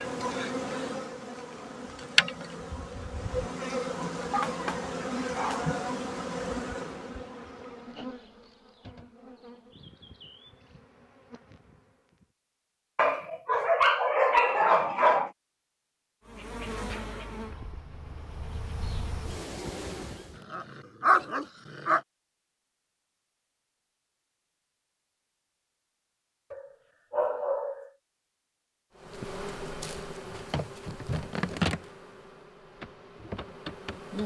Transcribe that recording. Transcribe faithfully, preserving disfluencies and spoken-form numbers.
(no speech)